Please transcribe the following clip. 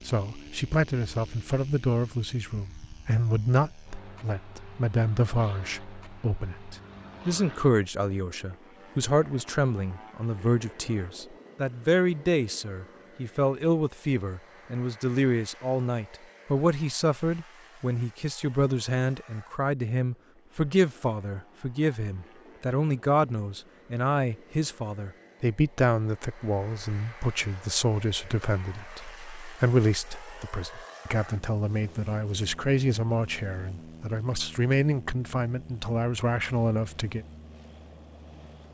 So she planted herself in front of the door of Lucy's room and would not let Madame Defarge open it. This encouraged Alyosha, whose heart was trembling on the verge of tears. "That very day, sir, he fell ill with fever, and was delirious all night. For what he suffered when he kissed your brother's hand, and cried to him, 'Forgive, father, forgive him,' that only God knows, and I, his father." They beat down the thick walls and butchered the soldiers who defended it, and released the prisoner. The captain told the mate that I was as crazy as a March hare, and that I must remain in confinement until I was rational enough to get